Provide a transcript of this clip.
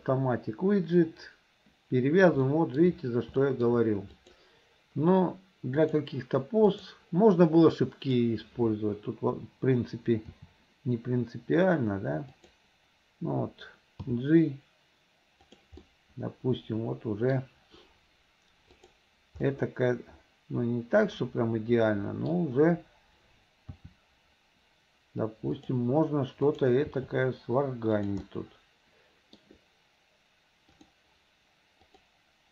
Automatic Widget. Перевязываем. Вот видите, за что я говорил. Но для каких-то поз можно было шипки использовать. Тут в принципе не принципиально, да. Ну вот G, допустим, вот уже это, ну не так, что прям идеально, но уже, допустим, можно что-то этакое сварганить тут.